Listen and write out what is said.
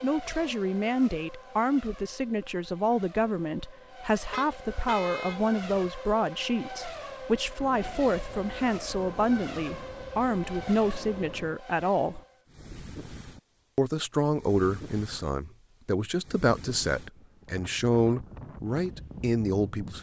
No treasury mandate, armed with the signatures of all the government, has half the power of one of those broad sheets, which fly forth from hence so abundantly, armed with no signature at all. Forth a strong odor in the sun that was just about to set, and shone right in the old people's